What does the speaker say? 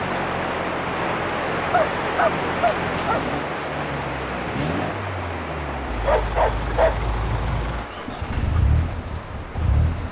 (no speech)